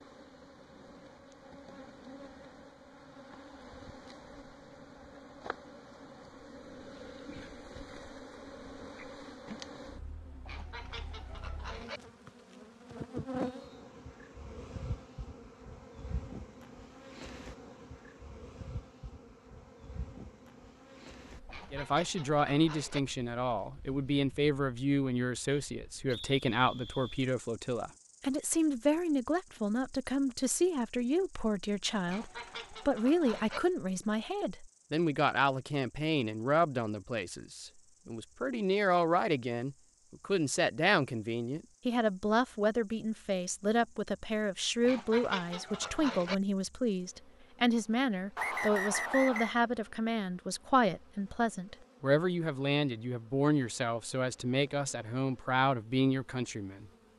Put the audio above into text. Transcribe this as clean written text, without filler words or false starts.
Yet if I should draw any distinction at all, it would be in favor of you and your associates who have taken out the torpedo flotilla. And it seemed very neglectful not to come to see after you, poor dear child. But really, I couldn't raise my head. Then we got out of the campaign and rubbed on the places. It was pretty near all right again. We couldn't set down convenient. He had a bluff, weather-beaten face lit up with a pair of shrewd blue eyes which twinkled when he was pleased. And his manner, though it was full of the habit of command, was quiet and pleasant. Wherever you have landed, you have borne yourself so as to make us at home proud of being your countrymen.